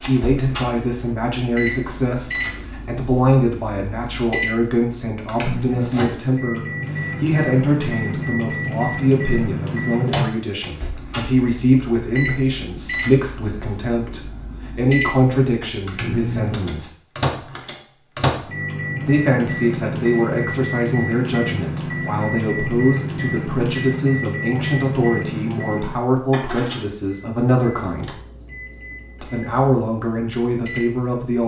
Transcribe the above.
elated by this imaginary success, and blinded by a natural arrogance and obstinacy of temper, he had entertained the most lofty opinion of his own erudition, and he received with impatience, mixed with contempt, any contradiction to his sentiments. They fancied that they were exercising their judgment, while they opposed to the prejudices of ancient authority more powerful prejudices of another kind. An hour longer enjoy the favor of the